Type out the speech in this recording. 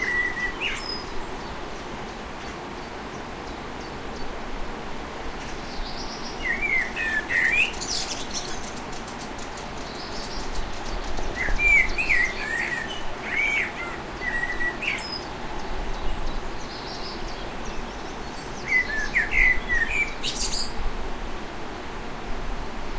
(no speech)